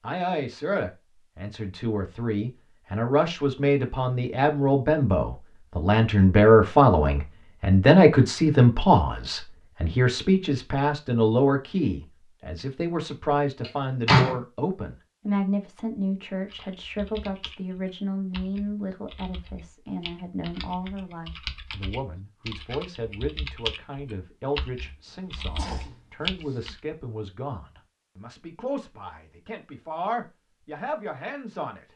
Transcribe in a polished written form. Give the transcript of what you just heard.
"Aye, aye, sir," answered 2 or 3, and a rush was made upon the Admiral Benbow, the lantern bearer following, and then I could see them pause, and hear speeches passed in a lower key, as if they were surprised to find the door open. The magnificent new church had shriveled up to the original mean little edifice Anna had known all her life. The woman, whose voice had risen to a kind of eldritch sing-song, turned with a skip and was gone. "It must be close by. They can't be far. You have your hands on it."